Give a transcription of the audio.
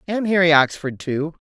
and Harry Oxford too.